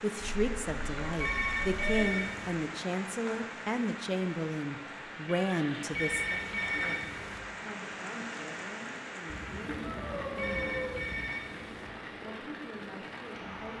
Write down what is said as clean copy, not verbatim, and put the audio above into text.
With shrieks of delight, the king and the chancellor and the chamberlain ran to this.